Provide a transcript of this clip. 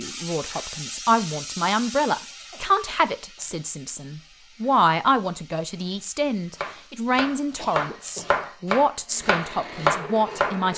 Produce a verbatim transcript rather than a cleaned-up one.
roared Hopkins. "I want my umbrella." "Can't have it," said Simpson. "Why? I want to go to the East End. It rains in torrents." "What?" screamed Hopkins. "What am I